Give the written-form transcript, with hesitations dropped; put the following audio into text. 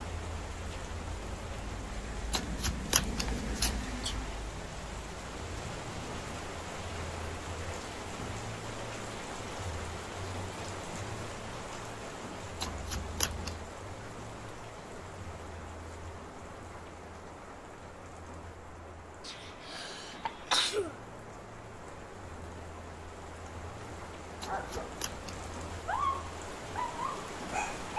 (no speech)